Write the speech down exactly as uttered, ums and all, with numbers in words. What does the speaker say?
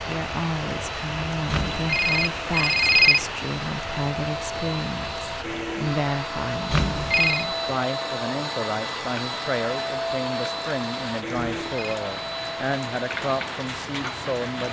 You're always coming in with the hard facts of history and my private experience, and verifying everything. Life of an anchorite by his prayers obtained a spring in a dry soil, and had a crop from seed sown by